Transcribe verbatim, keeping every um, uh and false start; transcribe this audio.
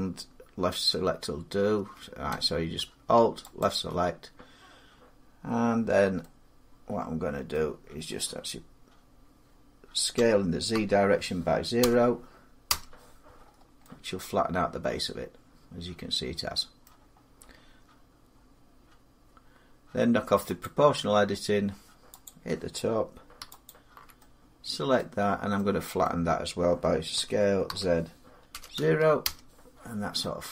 and left select will do. Right, so you just Alt, left select, and then what I'm going to do is just actually scale in the Z direction by zero, which will flatten out the base of it, as you can see it has. Then knock off the proportional editing, hit the top, select that, and I'm going to flatten that as well by scale Z zero, and that sort of